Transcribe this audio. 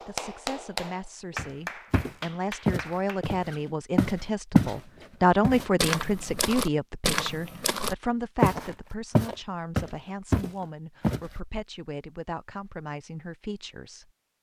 The success of The Masked Circe and last year's Royal Academy was incontestable, not only for the intrinsic beauty of the picture, but from the fact that the personal charms of a handsome woman were perpetuated without compromising her features.